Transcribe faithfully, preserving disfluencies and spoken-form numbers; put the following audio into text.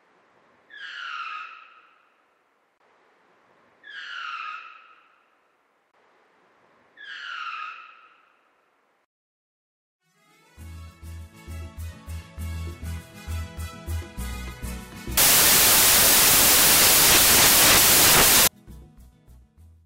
(no speech)